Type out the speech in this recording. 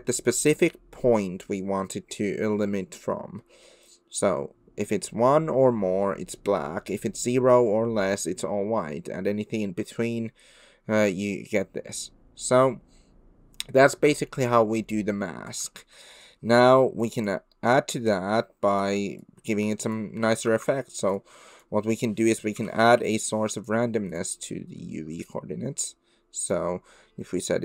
the specific point we wanted to limit from. So if it's 1 or more, it's black. If it's 0 or less, it's all white. And anything in between, you get this. So that's basically how we do the mask. Now we can add to that by giving it some nicer effects. So what we can do is we can add a source of randomness to the UV coordinates. So if we set